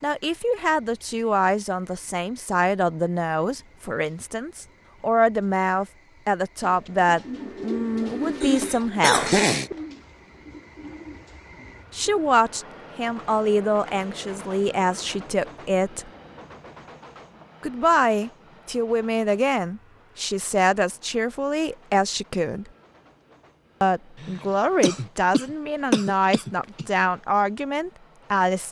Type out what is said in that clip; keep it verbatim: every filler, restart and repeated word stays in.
Now, if you had the two eyes on the same side of the nose, for instance, or the mouth at the top, that mm, would be some help. She watched him a little anxiously as she took it. "Goodbye, till we meet again," she said as cheerfully as she could. "But glory doesn't mean a nice knockdown argument," Alice